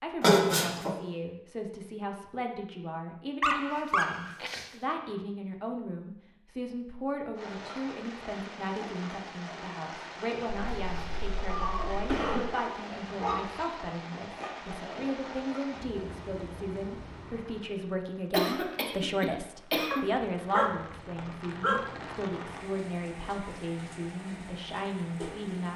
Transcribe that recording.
Everybody wants to see you, so as to see how splendid you are, even if you are blind. That evening in your own room, Susan pored over the 2 inexpensive magazines that came to the house. Right when I am, take care of that boy, if I can control myself better than this. Disagreeable things indeed, exploded Susan, her features working again. It's the shortest. The other is longer, explained Susan, still the extraordinary palpitating Susan, with the shining, fleeting